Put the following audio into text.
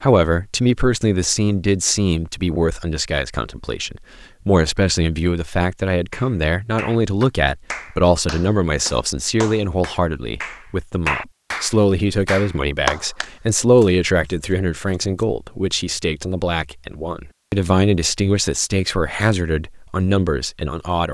However, to me personally, the scene did seem to be worth undisguised contemplation, more especially in view of the fact that I had come there not only to look at, but also to number myself sincerely and wholeheartedly with the mob. Slowly he took out his money bags, and slowly attracted 300 francs in gold, which he staked on the black and won. I divined and distinguished that stakes were hazarded on numbers and on odd